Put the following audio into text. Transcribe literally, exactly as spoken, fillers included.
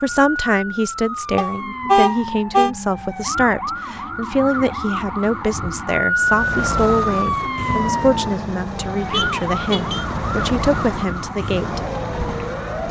For some time he stood staring, then he came to himself with a start, and feeling that he had no business there, softly stole away, and was fortunate enough to recapture the hen, which he took with him to the gate.